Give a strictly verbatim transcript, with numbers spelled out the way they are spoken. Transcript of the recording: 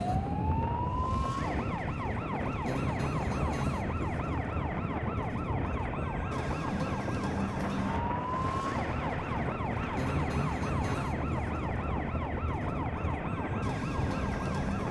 (no speech)